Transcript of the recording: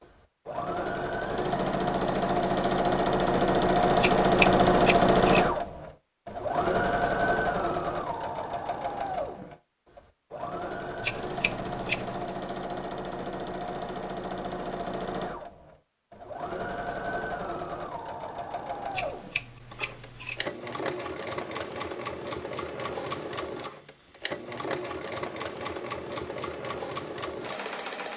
(no speech)